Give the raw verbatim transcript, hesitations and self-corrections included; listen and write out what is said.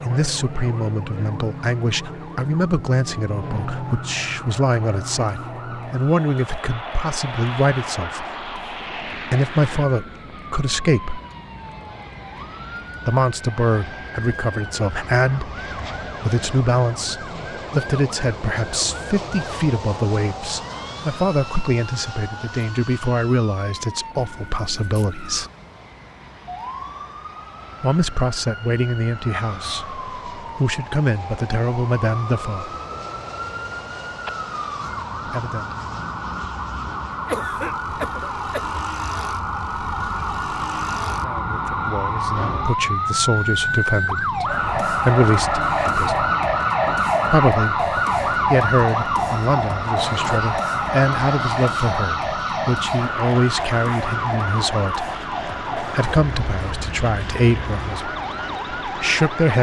In this supreme moment of mental anguish, I remember glancing at our boat, which was lying on its side, and wondering if it could possibly right itself, and if my father could escape. The monster bird had recovered itself, and, with its new balance, lifted its head perhaps fifty feet above the waves. My father quickly anticipated the danger before I realized its awful possibilities. While Miss Pross sat waiting in the empty house, who should come in but the terrible Madame Defoe? Evidently. Now walls now butchered the soldiers who defended it, and released the prisoner. Probably, he had heard in London of Lucy's trouble, and out of his love for her, which he always carried hidden in his heart, had come to Paris to try to aid her husband. Shook their heads